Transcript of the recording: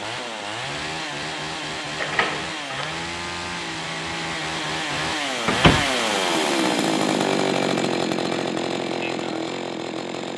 (no speech)